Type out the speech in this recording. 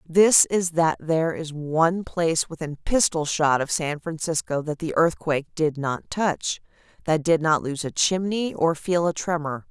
This is that there is one place within pistol shot of San Francisco that the earthquake did not touch, that did not lose a chimney or feel a tremor.